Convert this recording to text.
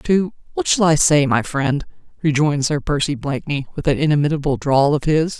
"To what shall I say, my friend?" rejoined Sir Percy Blakeney, with that inimitable drawl of his.